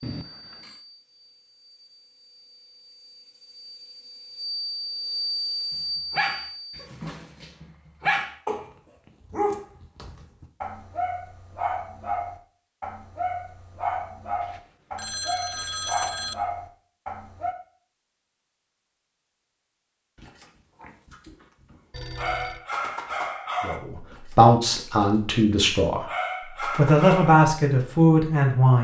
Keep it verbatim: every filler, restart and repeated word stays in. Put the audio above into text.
Bounce onto the straw. With a little basket of food and wine.